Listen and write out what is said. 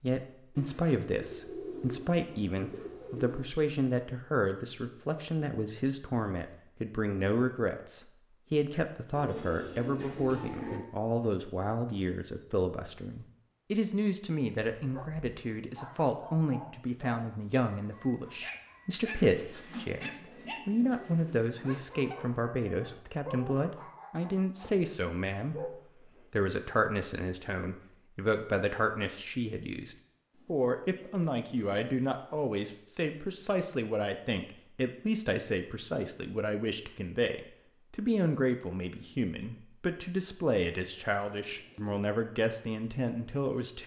Yet, in spite of this, in spite even of the persuasion that to her this reflection that was his torment could bring no regrets, he had kept the thought of her ever before him in all those wild years of filibustering. It is news to me that ingratitude is a fault only to be found in the young and the foolish. "Mr. Pitt," she asked, "were you not one of those who escaped from Barbados with Captain Blood?" "I didn't say so, ma'am." There was a tartness in his tone, evoked by the tartness she had used. "For if, unlike you, I do not always say precisely what I think, at least I say precisely what I wish to convey. To be ungrateful may be human, but to display it is childish. One will never guess the intent until it was too